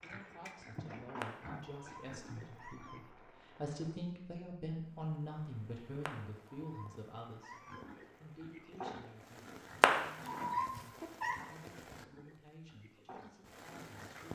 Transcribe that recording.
thoughts such a low, unjust estimate of people, as to think they are bent on nothing but hurting the feelings of others, and give attention to limitations,